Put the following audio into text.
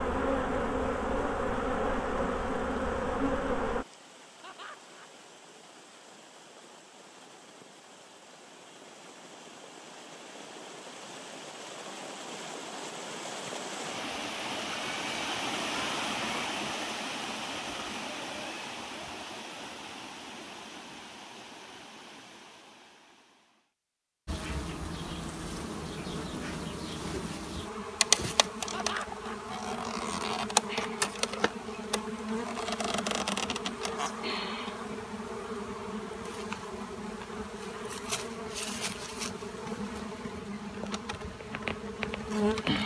(no speech)